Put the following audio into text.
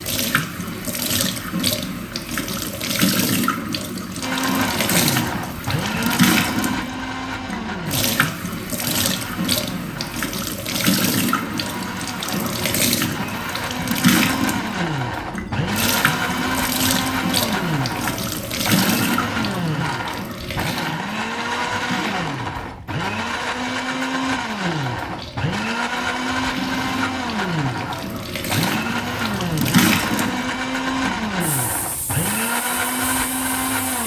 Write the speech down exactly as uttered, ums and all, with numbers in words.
(no speech)